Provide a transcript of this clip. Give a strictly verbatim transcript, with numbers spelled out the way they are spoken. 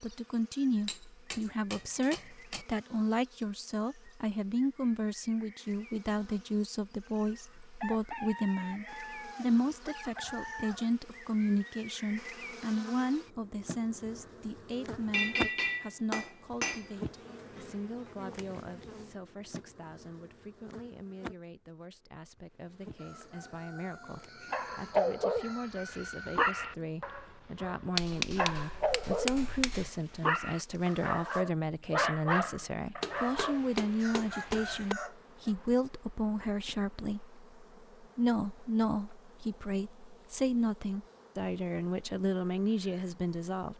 But to continue, you have observed that unlike yourself, I have been conversing with you without the use of the voice, but with the mind, the most effectual agent of communication, and one of the senses the eighth man has not cultivated. A single globule of sulfur six thousand would frequently ameliorate the worst aspect of the case as by a miracle, after which a few more doses of Apis three, a drop morning and evening, would so improve the symptoms as to render all further medication unnecessary. Flushing with a new agitation, he wheeled upon her sharply. No, no, he prayed, say nothing. Cider in which a little magnesia has been dissolved.